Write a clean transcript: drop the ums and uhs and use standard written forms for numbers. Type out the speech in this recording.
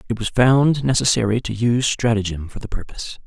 It was found necessary to use stratagem for the purpose.